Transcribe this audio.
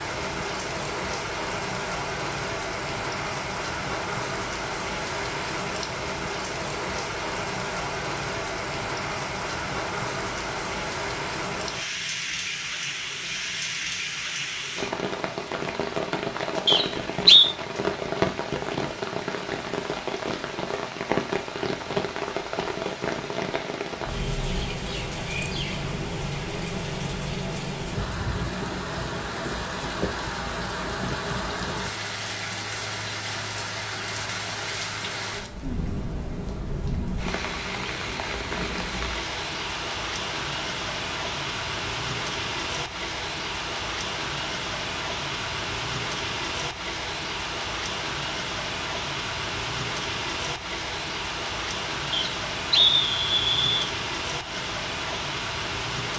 (no speech)